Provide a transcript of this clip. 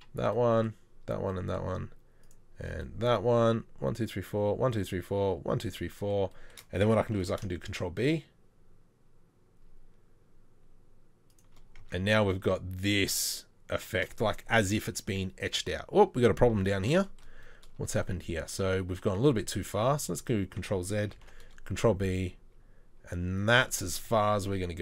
that one, and that one, and that one. 1, 2, 3, 4, 1, 2, 3, 4, 1, 2, 3, 4. And then what I can do is I can do Control B. And now we've got this effect, like as if it's been etched out. Oh, we got a problem down here. What's happened here? So we've gone a little bit too far. So let's go Control Z, Control B, and that's as far as we're going to go.